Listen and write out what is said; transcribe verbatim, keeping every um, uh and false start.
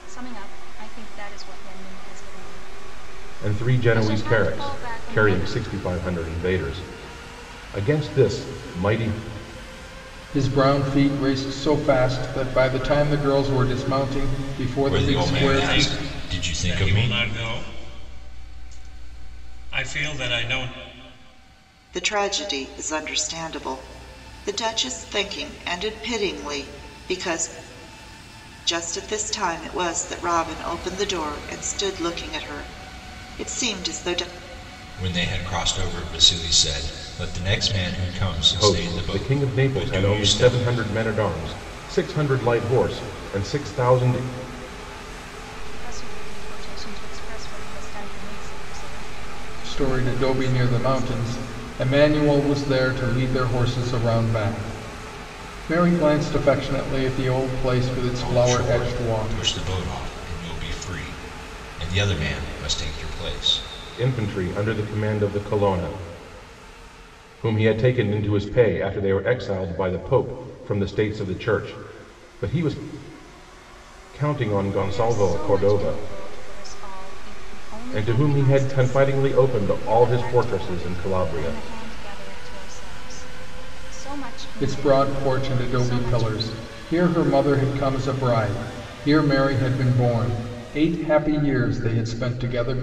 Summing up, I think that is what Yenmin has given me. And three Genoese carracks, carrying sixty-five hundred invaders. Against this mighty... His brown feet raced so fast that by the time the girls were dismounting before the big square... Did you think of me? You will not go. I feel that I don't... The tragedy is understandable. The Duchess thinking ended pityingly, because just at this time it was that Robin opened the door and stood looking at her. It seemed as though... When they had crossed over, Vasily said, "Let the next man who comes and stay in the boat." The King of Naples had only seven hundred men-at-arms, six hundred light horse, and six thousand... Storied adobe near the mountains, Emmanuel was there to lead their horses around back. Mary glanced affectionately at the old place with its flower-edged walk. Push the boat off, and you'll be free. And the other man must take your place. Infantry under the command of the Colonna, whom he had taken into his pay after they were exiled by the Pope from the states of the Church. But he was counting on Gonsalvo of Cordova, and to whom he had confidingly opened all his fortresses in Calabria. Its broad porch and adobe pillars. Here her mother had come as a bride. Here Mary had been born. Eight happy years they had spent together.